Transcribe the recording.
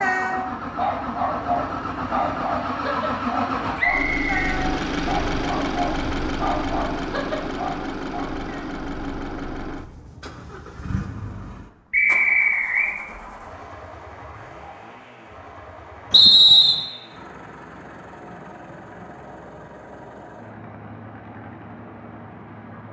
(no speech)